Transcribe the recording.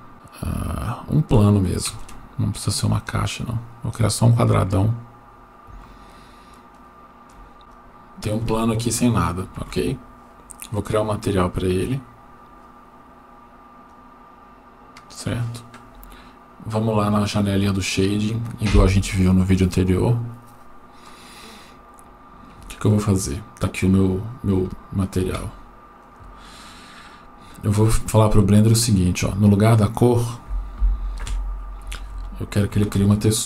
um plano mesmo. Não precisa ser uma caixa, não. Vou criar só um quadradão. Tem um plano aqui sem nada, ok? Vou criar um material para ele. Certo? Vamos lá na janelinha do shading, igual a gente viu no vídeo anterior. O que eu vou fazer? Tá aqui o meu material. Eu vou falar para o Blender o seguinte, ó, no lugar da cor, eu quero que ele crie uma textura.